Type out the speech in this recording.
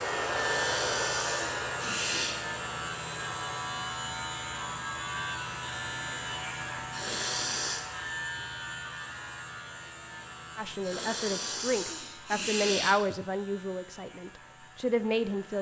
Passion and effort of strength after many hours of unusual excitement should have made him feel